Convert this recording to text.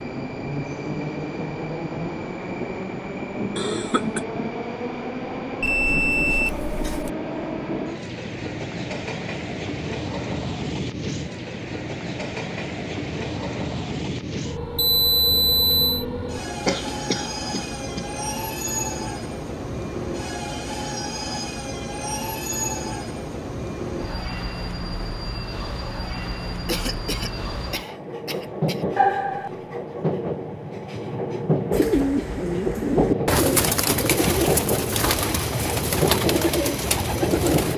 (no speech)